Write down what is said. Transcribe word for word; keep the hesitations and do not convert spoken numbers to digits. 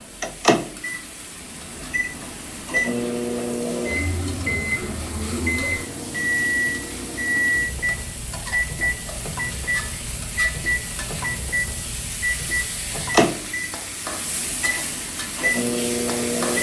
(no speech)